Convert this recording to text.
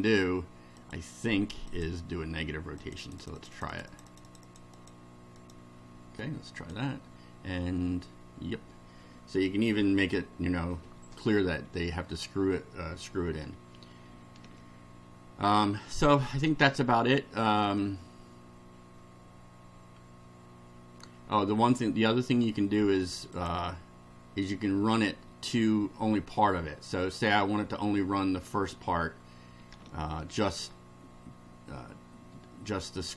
do, I think, is do a negative rotation. So let's try it. Okay, let's try that. And yep. So you can even make it, you know, clear that they have to screw it in. So I think that's about it. Oh, the other thing you can do is you can run it to only part of it. So say I wanted to only run the first part, just the